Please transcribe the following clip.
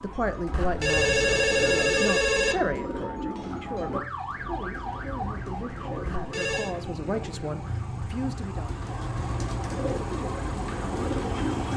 The quietly polite officer was not very encouraging, to be sure, but Chloe, feeling that the conviction that her cause was a righteous one, refused to be done.